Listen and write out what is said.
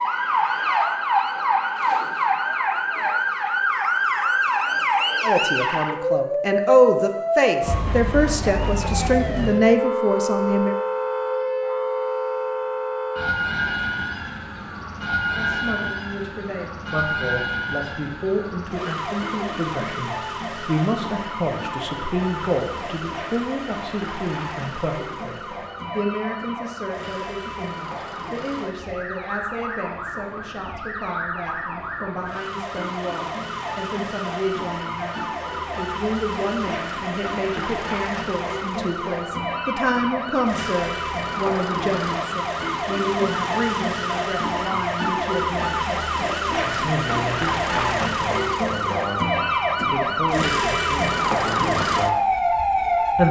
Upon the cloak, and oh, the face! Their first step was to strengthen the naval force on the American smuggling would prevail. But lest we fall into an infinite digression, we must acknowledge the supreme God to be all that supreme and perfect there. The Americans assert that it was the English. The English say that as they advanced, several shots were fired at them from behind the stone wall and from some of the adjoining houses, which wounded one man and hit Major Pitcairn's horse in 2 places. "The time will come, sir," one of the gentlemen said, "when you will have reason to regret the line which you have now taken." Some of my favorite poems are Victoria's Petrol, Captain, Captain Himself.